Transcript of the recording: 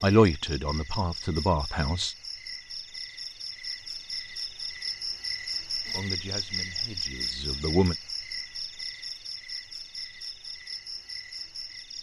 I loitered on the path to the bathhouse. Along the jasmine hedges of the woman.